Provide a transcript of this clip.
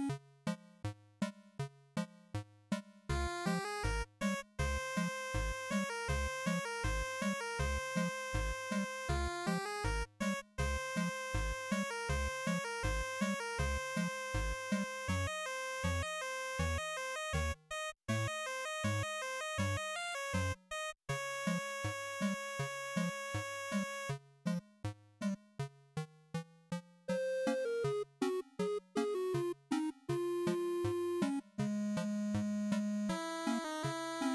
(no speech)